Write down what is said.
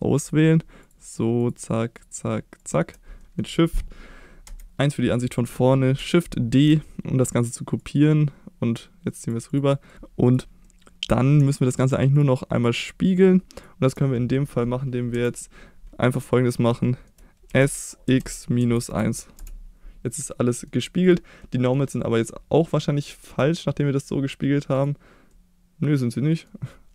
auswählen. So, zack, zack, zack. Mit Shift 1 für die Ansicht von vorne, Shift D, um das Ganze zu kopieren. Und jetzt ziehen wir es rüber. Und dann müssen wir das Ganze eigentlich nur noch einmal spiegeln. Und das können wir in dem Fall machen, indem wir jetzt einfach Folgendes machen. SX-1. Jetzt ist alles gespiegelt. Die Normals sind aber jetzt auch wahrscheinlich falsch, nachdem wir das so gespiegelt haben. Nö, sind sie nicht.